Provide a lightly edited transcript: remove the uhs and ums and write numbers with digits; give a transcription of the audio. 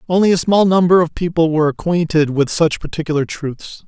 Only a small number of people were acquainted with such particular truths.